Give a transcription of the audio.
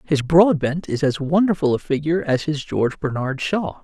His Broadbent is as wonderful a figure as his George Bernard Shaw.